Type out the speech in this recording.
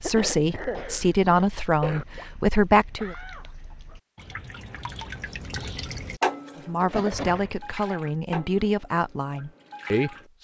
Circe, seated on a throne, with her back to it, marvelous delicate coloring and beauty of outline.